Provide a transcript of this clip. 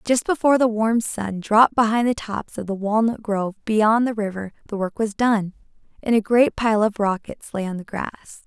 Just before the warm sun dropped behind the tops of the walnut grove beyond the river, the work was done, and a great pile of rockets lay on the grass.